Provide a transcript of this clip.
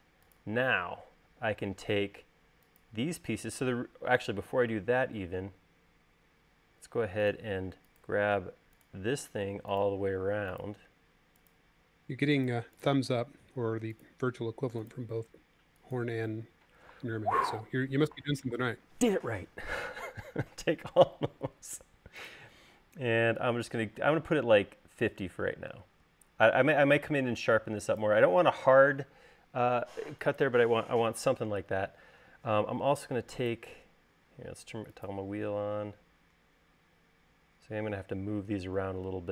Now I can take these pieces. So actually, before I do that even, let's go ahead and grab this thing all the way around. You're getting a thumbs up, or the virtual equivalent, from both Horn and Nerman. So you must be doing something right. Did it right. Take all those. And I'm gonna put it like 50 for right now. I may come in and sharpen this up more. I don't want a hard cut there, but I want something like that. I'm also going to take, let's turn my wheel on. So I'm going to have to move these around a little bit.